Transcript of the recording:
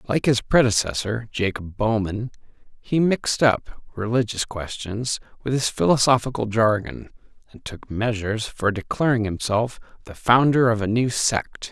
Like his predecessor, Jacob Bowman, he mixed up religious questions with his philosophical jargon and took measures for declaring himself the founder of a new sect.